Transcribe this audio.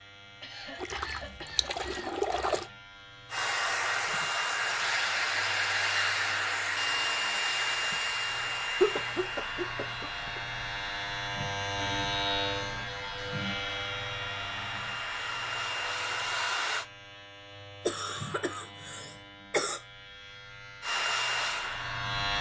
(no speech)